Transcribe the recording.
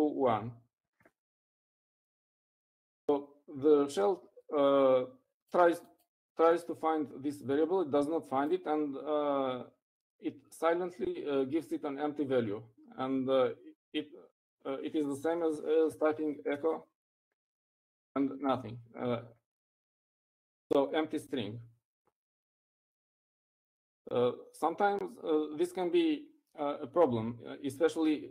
1. So the shell tries to find this variable. It does not find it, and it silently gives it an empty value. And it is the same as typing echo and nothing. So empty string. Sometimes this can be a problem, especially